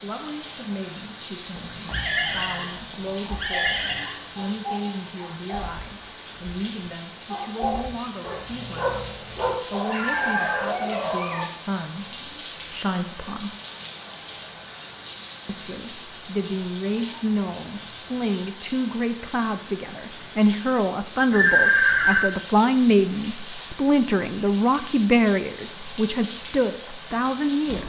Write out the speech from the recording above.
Loveliest of maidens, she came, bowing low before her, let me gaze into your dear eyes, and meeting them, she will no longer receive my love, but will make me the happiest being the sun shines upon. Did the enraged gnome fling 2 great clouds together and hurl a thunderbolt after the flying maiden, splintering the rocky barriers which had stood 1,000 years.